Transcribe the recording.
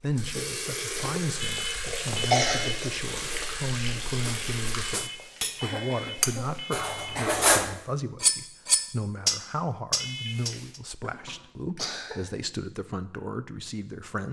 Then chose such a fine snake and managed to get to shore, pulling and pulling beneath the fish, for the water could not hurt little Fuzzy Wuzzy, no matter how hard the mill wheel splashed. As they stood at the front door to receive their friends,